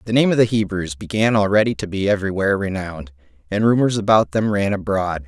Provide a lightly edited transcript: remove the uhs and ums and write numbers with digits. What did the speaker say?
The name of the Hebrews began already to be everywhere renowned, and rumors about them ran abroad.